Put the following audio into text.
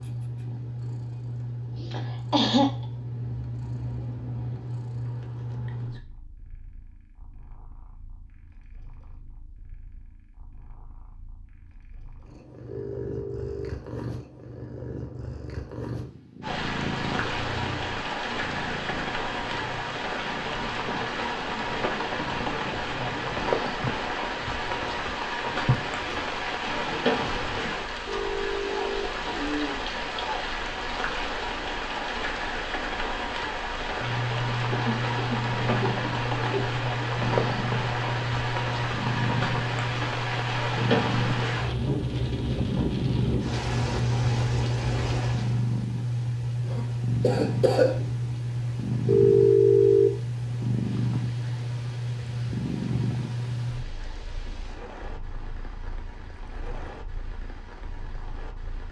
(no speech)